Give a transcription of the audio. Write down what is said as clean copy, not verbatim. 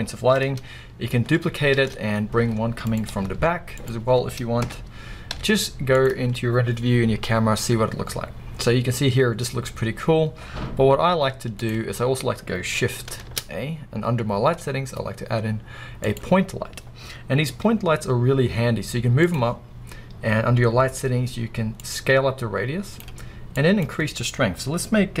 of lighting. You can duplicate it and bring one coming from the back as well if you want. Just go into your rendered view in your camera, see what it looks like. So you can see here, this looks pretty cool. But what I like to do is I also like to go Shift A, and under my light settings, I like to add in a point light. And these point lights are really handy. So you can move them up, and under your light settings, you can scale up the radius and then increase the strength. So let's make